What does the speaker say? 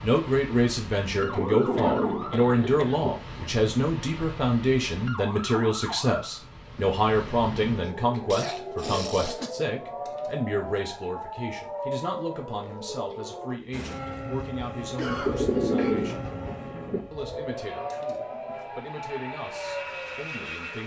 No great race adventure can go far, nor endure long, which has no deeper foundation than material success, no higher prompting than conquest for conquest's sake, and mere race glorification. He does not look upon himself as a free agent, working out his own personal salvation. A marvelous imitator, truly, but imitating us only in things